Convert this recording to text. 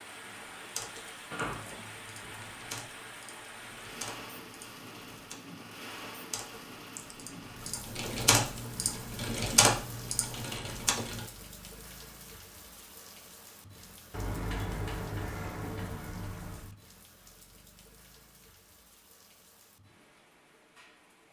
(no speech)